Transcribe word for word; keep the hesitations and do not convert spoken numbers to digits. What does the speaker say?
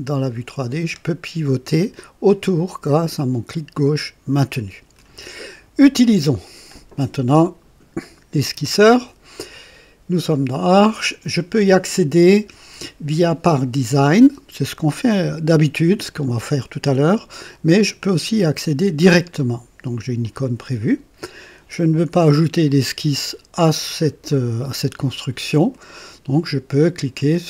Dans la vue trois D, je peux pivoter autour grâce à mon clic gauche maintenu. Utilisons maintenant l'esquisseur. Nous sommes dans Arch. Je peux y accéder via Park Design. C'est ce qu'on fait d'habitude, ce qu'on va faire tout à l'heure. Mais je peux aussi y accéder directement. Donc j'ai une icône prévue. Je ne veux pas ajouter d'esquisse à cette, à cette construction. Donc je peux cliquer